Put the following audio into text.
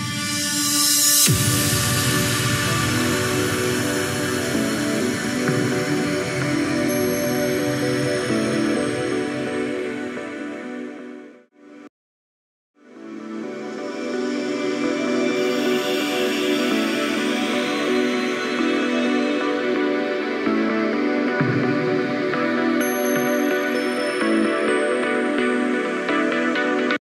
(no speech)